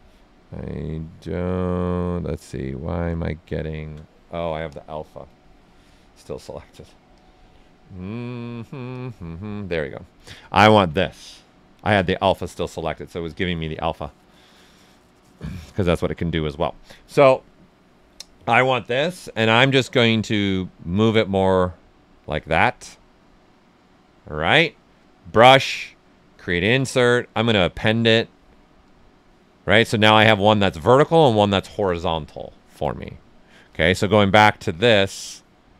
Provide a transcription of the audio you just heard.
I don't... Let's see. Why am I getting... Oh, I have the alpha still selected. There we go. I want this. I had the alpha still selected, so it was giving me the alpha. Because that's what it can do as well. So, I want this, and I'm just going to move it more like that. All right. Brush. Create insert. I'm going to append it. Right? So now I have one that's vertical and one that's horizontal for me. Okay, so going back to this,